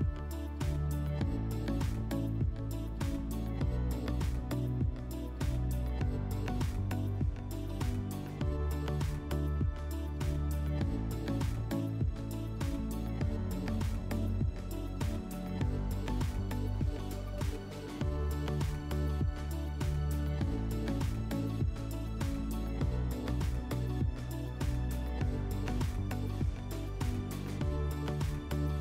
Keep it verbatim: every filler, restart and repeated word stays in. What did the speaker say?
(no speech)